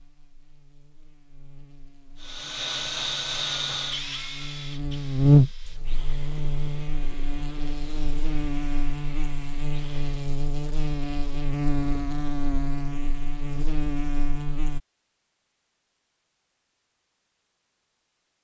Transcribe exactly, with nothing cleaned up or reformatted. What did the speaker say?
(no speech)